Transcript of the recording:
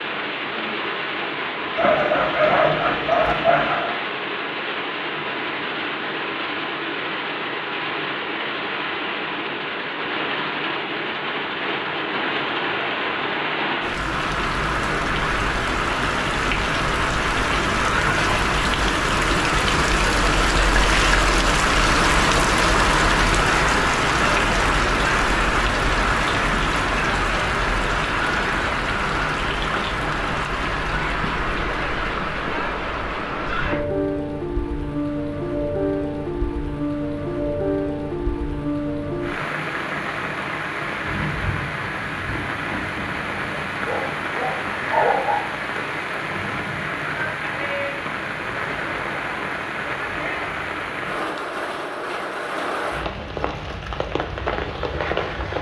(no speech)